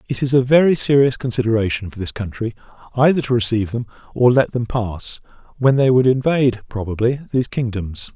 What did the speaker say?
It is a very serious consideration for this country either to receive them or let them pass, when they would invade, probably, these kingdoms.